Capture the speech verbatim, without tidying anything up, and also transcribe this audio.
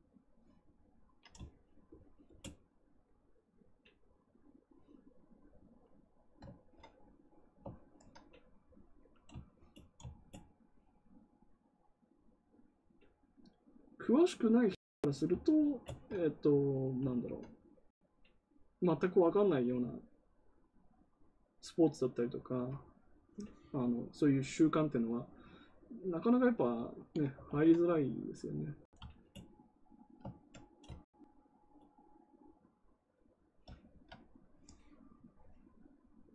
詳しくない人からすると、えっと、なんだろう、全く分かんないようなスポーツだったりとか、あのそういう習慣っていうのは、なかなかやっぱね、入りづらいですよね。